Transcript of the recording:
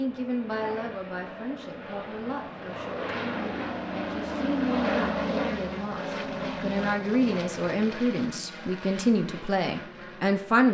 Given by love or by friendship, probably love for a short time. After seeing one another wholly at lost, but in our greediness or imprudence we continued to play, and finally